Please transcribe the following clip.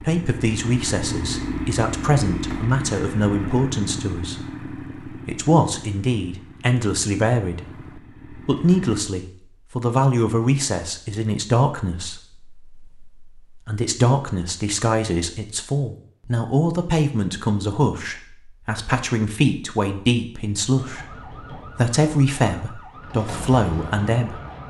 The shape of these recesses is at present a matter of no importance to us. It was, indeed, endlessly varied, but needlessly, for the value of a recess is in its darkness, and its darkness disguises its fall. Now o'er the pavement comes a hush, as pattering feet wade deep in slush, that every Feb doth flow and ebb.